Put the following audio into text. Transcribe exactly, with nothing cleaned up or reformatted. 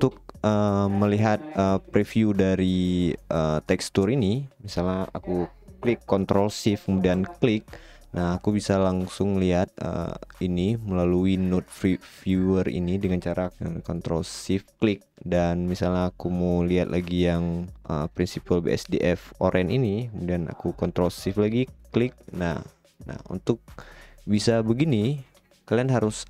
untuk uh, melihat uh, preview dari uh, tekstur ini, misalnya aku klik Ctrl Shift kemudian klik, nah aku bisa langsung lihat uh, ini melalui Node Viewer ini dengan cara Ctrl Shift klik. Dan misalnya aku mau lihat lagi yang uh, Principal B S D F Orange ini, kemudian aku Ctrl Shift lagi klik. Nah, nah untuk bisa begini kalian harus